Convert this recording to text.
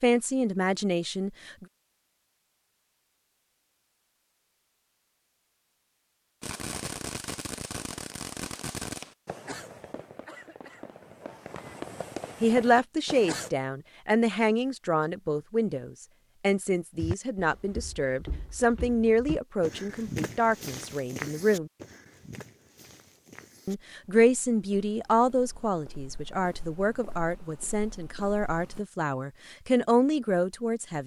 fancy and imagination. He had left the shades down and the hangings drawn at both windows, and since these had not been disturbed, something nearly approaching complete darkness reigned in the room. Grace and beauty, all those qualities which are to the work of art what scent and color are to the flower, can only grow towards heaven